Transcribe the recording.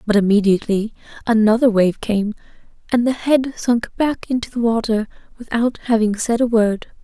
But immediately another wave came, and the head sunk back into the water without having said a word.